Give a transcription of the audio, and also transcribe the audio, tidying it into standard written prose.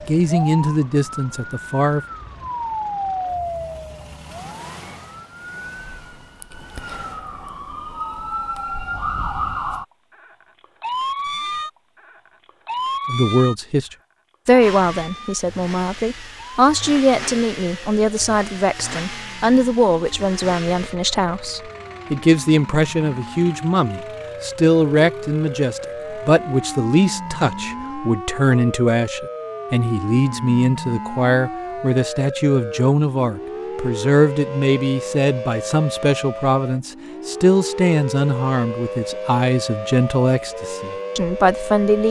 gazing into the distance at the far. The world's history. Very well then, he said more mildly. Ask Juliet to meet me on the other side of the Rexton, under the wall which runs around the unfinished house. It gives the impression of a huge mummy, still erect and majestic, but which the least touch would turn into ashes. And he leads me into the choir where the statue of Joan of Arc, preserved it may be said by some special providence, still stands unharmed with its eyes of gentle ecstasy. By the friendly